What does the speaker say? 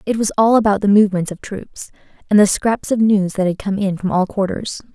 It was all about the movements of troops and the scraps of news that had come in from all quarters.